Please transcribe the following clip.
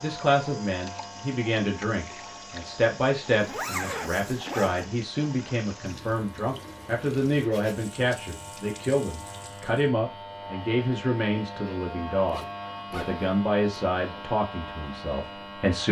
This class of men, he began to drink, and step by step, in this rapid stride, he soon became a confirmed drunkard. After the Negro had been captured, they killed him, cut him up, and gave his remains to the living dog, with a gun by his side, talking to himself, and soon